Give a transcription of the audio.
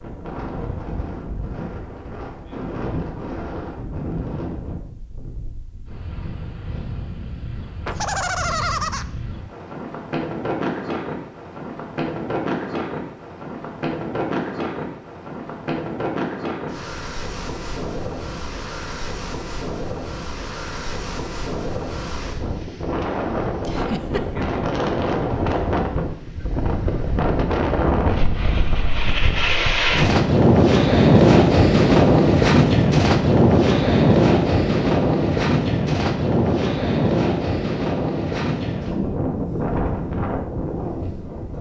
(no speech)